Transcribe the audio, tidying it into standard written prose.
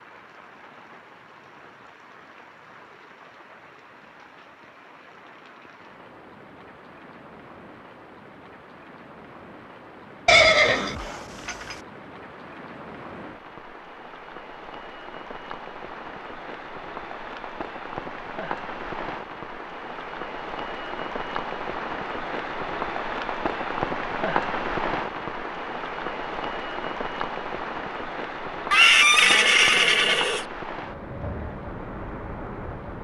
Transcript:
(no speech)